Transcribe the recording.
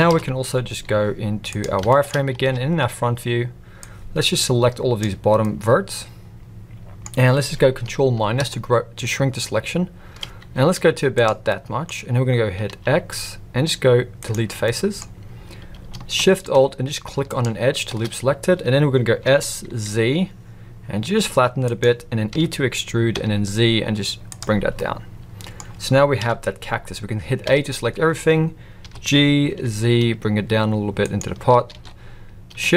Now we can also just go into our wireframe again, and in our front view, let's just select all of these bottom verts. And let's just go Control- to shrink the selection. And let's go to about that much. And then we're gonna go hit X and just go delete faces. Shift Alt and just click on an edge to loop select it. And then we're gonna go S, Z, and just flatten it a bit, and then E to extrude, and then Z, and just bring that down. So now we have that cactus. We can hit A to select everything. G, Z, bring it down a little bit into the pot.